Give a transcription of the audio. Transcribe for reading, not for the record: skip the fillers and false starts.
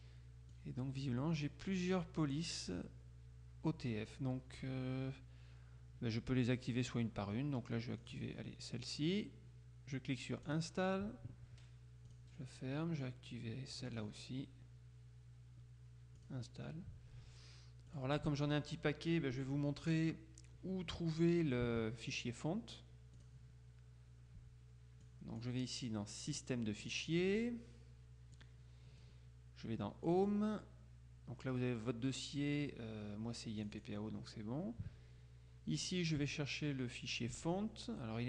Et donc visiblement j'ai plusieurs polices OTF. Donc je peux les activer soit une par une. Donc là je vais activer celle-ci. Je clique sur Install. Je ferme. Je vais activer celle-là aussi. Install. Alors là comme j'en ai un petit paquet, je vais vous montrer où trouver le fichier fonte. Donc je vais ici dans Système de fichiers. Je vais dans Home, donc là vous avez votre dossier, moi c'est IMPPAO donc c'est bon. Ici je vais chercher le fichier fonte, alors il